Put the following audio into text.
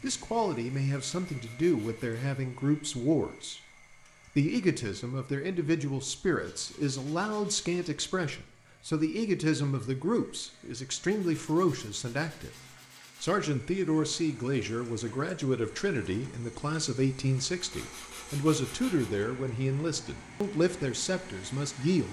This quality may have something to do with their having groups' wars. The egotism of their individual spirits is allowed scant expression, so the egotism of the groups is extremely ferocious and active. Sergeant Theodore C. Glazier was a graduate of Trinity in the class of 1860 and was a tutor there when he enlisted. Who lift their scepters must yield